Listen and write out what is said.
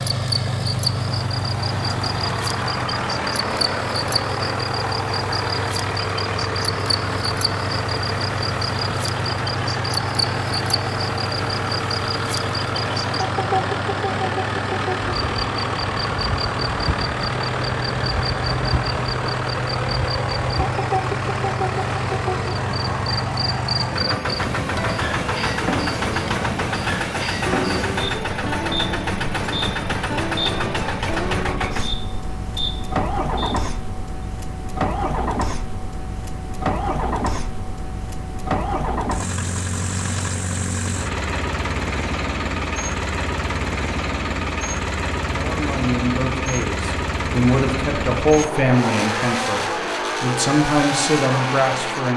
and would have kept the whole family in comfort, would sometimes sit on the grass for an